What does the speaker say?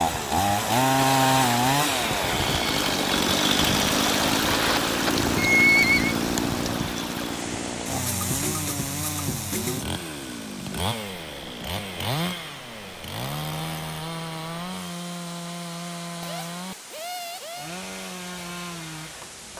(no speech)